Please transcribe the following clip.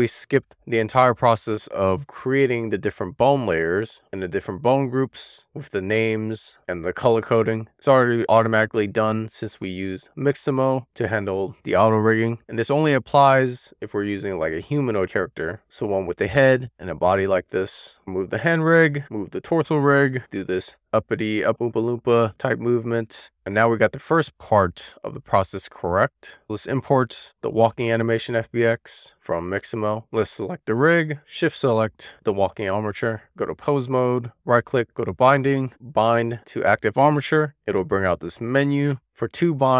We skipped the entire process of creating the different bone layers and the different bone groups with the names and the color coding. It's already automatically done since we use Mixamo to handle the auto rigging. And this only applies if we're using like a humanoid character. So one with a head and a body like this. Move the hand rig, move the torso rig, do this uppity up Oompa Loompa type movement. And now we got the first part of the process correct. Let's import the walking animation FBX from Mixamo. Let's select the rig, shift select the walking armature, go to pose mode, right click, go to binding, bind to active armature. It'll bring out this menu for 2 binds.